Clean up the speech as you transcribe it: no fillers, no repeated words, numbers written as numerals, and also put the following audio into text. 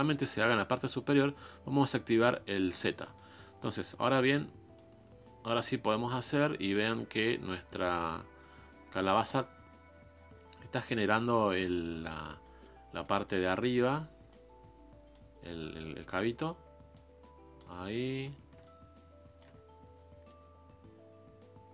solamente se haga en la parte superior, vamos a activar el Z. Entonces, ahora bien, ahora sí podemos hacer y vean que nuestra calabaza está generando la parte de arriba, el cabito. Ahí.